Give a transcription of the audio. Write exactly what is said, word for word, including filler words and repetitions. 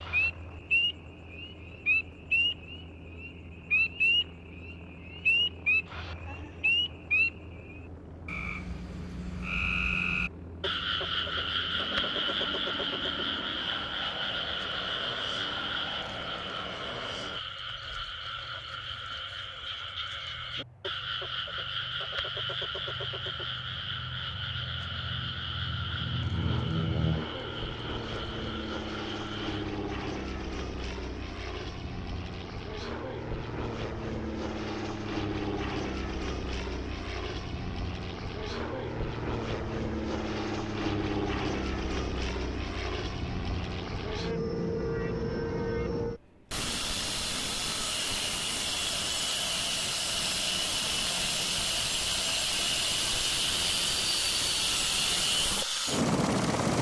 (no speech)